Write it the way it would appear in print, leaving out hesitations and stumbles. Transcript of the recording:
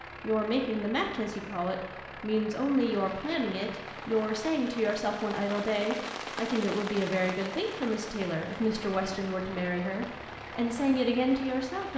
Your making the match, as you call it, means only you're planning it. You're saying to yourself one idle day, I think it would be a very good thing for Miss Taylor if Mr. Weston were to marry her, and saying it again to yourself